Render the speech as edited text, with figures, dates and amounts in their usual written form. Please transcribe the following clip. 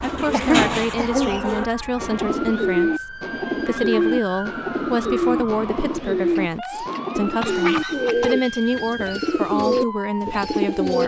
Of course, there are great industries and industrial centers in France. The city of Lille was before the war the Pittsburgh of France in customs, but it meant a new order for all who were in the pathway of the war.